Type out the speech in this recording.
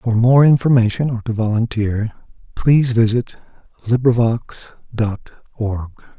For more information or to volunteer, please visit LibriVox.org.